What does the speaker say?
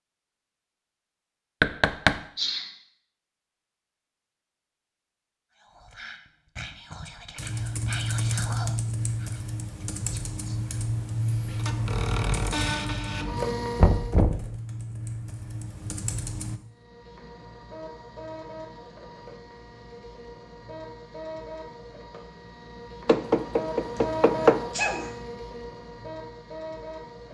(no speech)